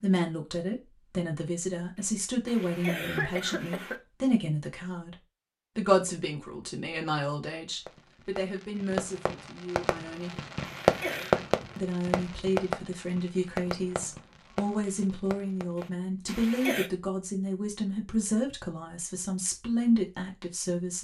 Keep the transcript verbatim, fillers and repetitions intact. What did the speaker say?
The man looked at it, then at the visitor, as he stood there waiting at it impatiently, then again at the card. The gods have been cruel to me in my old age, but they have been merciful to you, Ione. Then Ione pleaded for the friend of Eucrates, always imploring the old man to believe that the gods in their wisdom had preserved Callias for some splendid act of service